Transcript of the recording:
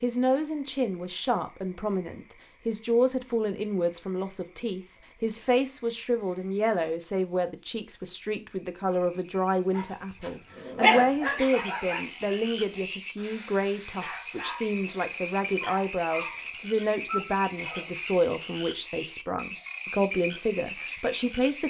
His nose and chin were sharp and prominent, his jaws had fallen inwards from loss of teeth, his face was shriveled and yellow save where the cheeks were streaked with the color of a dry winter apple, and where his beard had been there lingered yet a few gray tufts which seemed, like the ragged eyebrows, to denote the badness of the soil from which they sprung. Goblin figure, but she placed the